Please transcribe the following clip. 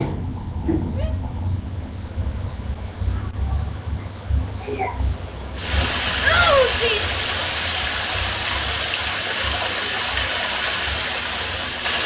(no speech)